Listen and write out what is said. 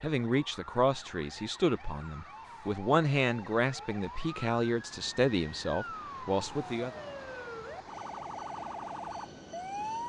Having reached the cross trees, he stood upon them, with one hand grasping the peak halyards to steady himself, whilst with the other